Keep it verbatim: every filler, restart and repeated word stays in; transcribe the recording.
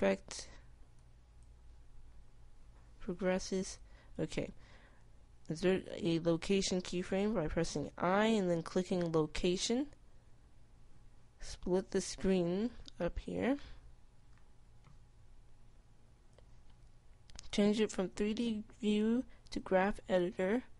expect progresses. Okay. Insert a location keyframe by pressing I and then clicking location. Split the screen up here. Change it from three D view to graph editor.